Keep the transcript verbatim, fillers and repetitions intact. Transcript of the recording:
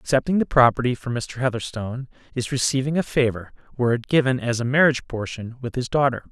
Accepting the property from Mister Heatherstone is receiving a favor, were it given as a marriage portion with his daughter.